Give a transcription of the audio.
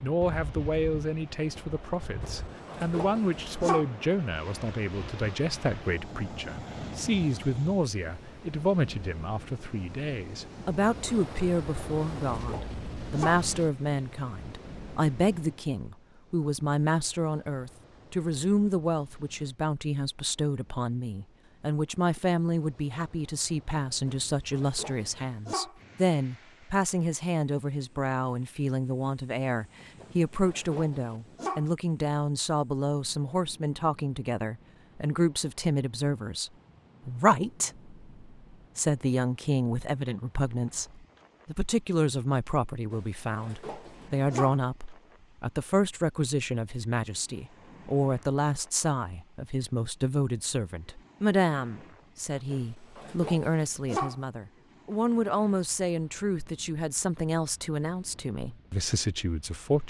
nor have the whales any taste for the prophets, and the one which swallowed Jonah was not able to digest that great preacher. Seized with nausea, it vomited him after 3 days. About to appear before God, the master of mankind, I beg the king, who was my master on earth, to resume the wealth which his bounty has bestowed upon me, and which my family would be happy to see pass into such illustrious hands. Then, passing his hand over his brow and feeling the want of air, he approached a window, and looking down saw below some horsemen talking together, and groups of timid observers. "Right," said the young king with evident repugnance. "The particulars of my property will be found. They are drawn up at the first requisition of his majesty, or at the last sigh of his most devoted servant." "Madame," said he, looking earnestly at his mother, "one would almost say in truth that you had something else to announce to me." Vicissitudes of fortune.